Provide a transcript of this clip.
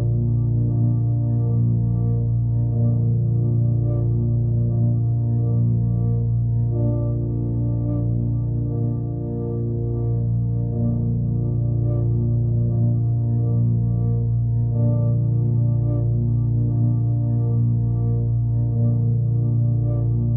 (no speech)